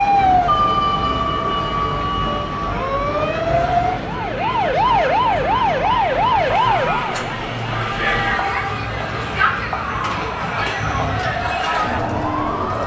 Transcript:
(no speech)